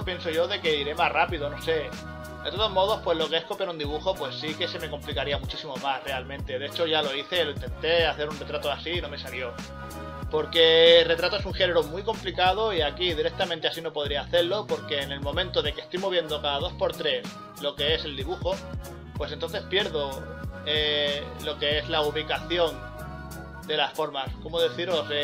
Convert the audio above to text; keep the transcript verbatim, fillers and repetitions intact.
pienso yo de que iré más rápido, no sé. De todos modos, pues lo que es copiar un dibujo, pues sí que se me complicaría muchísimo más realmente. De hecho ya lo hice, lo intenté hacer un retrato así y no me salió. Porque el retrato es un género muy complicado y aquí directamente así no podría hacerlo, porque en el momento de que estoy moviendo cada dos por tres lo que es el dibujo, pues entonces pierdo eh, lo que es la ubicación de las formas. ¿Cómo deciros? Eh,